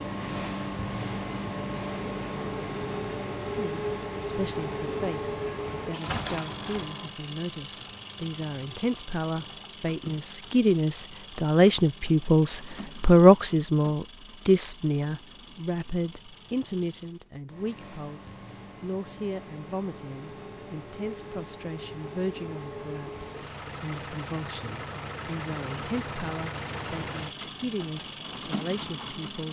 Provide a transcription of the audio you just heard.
Skin, especially of the face, that of Scarlatina have been noticed. These are intense pallor, faintness, giddiness, dilation of pupils, paroxysmal dyspnea, rapid, intermittent and weak pulse, nausea and vomiting, intense prostration verging on collapse, and convulsions. These are intense pallor, faintness, giddiness, dilation of pupils,